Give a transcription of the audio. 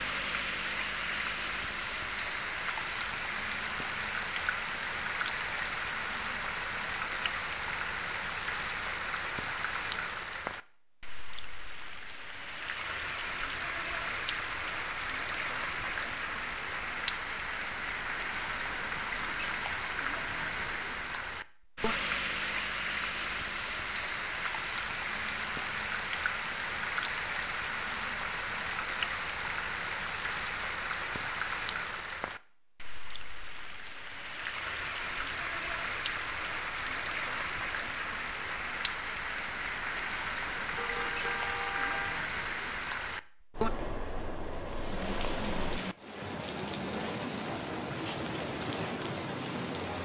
(no speech)